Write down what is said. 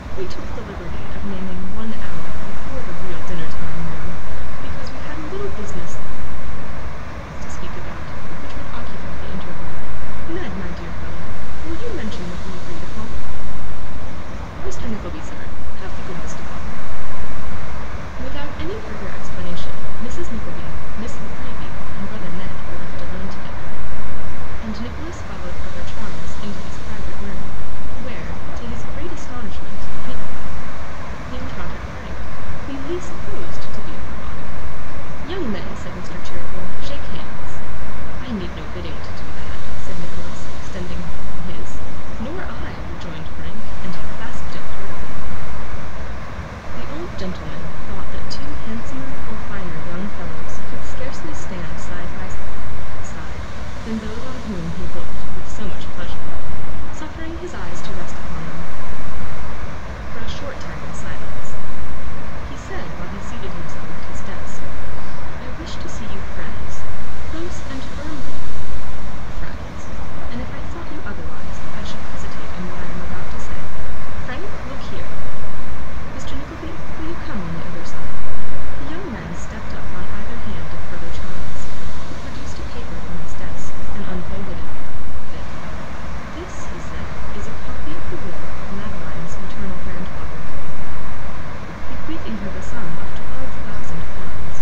We took the liberty of naming 1 hour before the real dinner-time noon, because we had a little business to speak about, which would occupy the interval. Ned, my dear fellow, will you mention what we agreed upon? Mr. Nickleby, sir, have the goodness to follow. Without any further explanation, Mrs. Nickleby, Miss La Creevy, and brother Ned were left alone together, and Nicholas followed brother Charles into his private room, where, to his great astonishment, he encountered Frank, whom he supposed to be at the bottom. "Young men," said Mr. Cheeryble, "shake hands." "I need no bidding to do that," said Nicholas, extending his. "Nor I," rejoined Frank, and he clasped it heartily. The old gentleman thought that 2 handsomer or finer young fellows could scarcely stand side by side than those on whom he looked with so much pleasure, suffering his eyes to rest upon them for a short time in silence. He said, while he seated himself at his desk, "I wish to see you friends, close and firmly friends, and if I thought you otherwise, I should hesitate in what I am about to say. Frank, look here. Mr. Nickleby, will you come on the other side?" The young men stepped up on either hand of brother Charles, who produced a paper from his desk and unfolded it. "This," he said, "is a copy of the will of Madeline's maternal grandfather, bequeathing her the sum of £12,000.